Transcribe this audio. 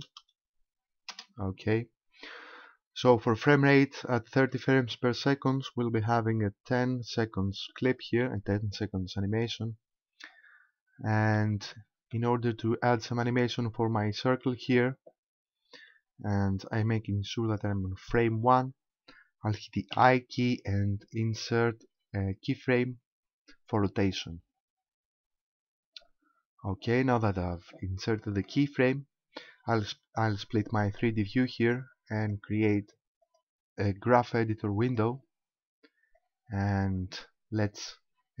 Okay, so for frame rate at 30 frames per second, we'll be having a 10 seconds clip here and 10 seconds animation. And in order to add some animation for my circle here, and I'm making sure that I'm on frame 1, I'll hit the I key and insert a keyframe for rotation. Okay, now that I've inserted the keyframe, I'll split my 3D view here and create a graph editor window, and let's